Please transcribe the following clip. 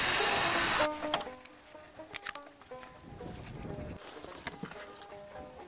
(no speech)